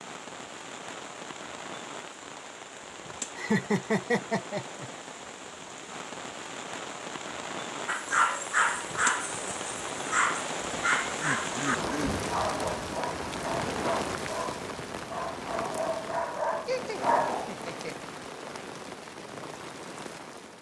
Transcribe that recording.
(no speech)